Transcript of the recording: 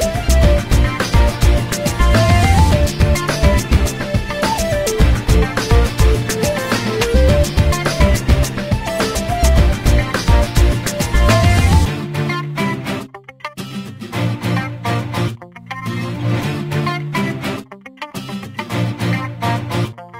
(no speech)